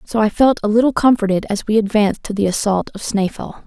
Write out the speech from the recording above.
so I felt a little comforted as we advanced to the assault of Snaefell.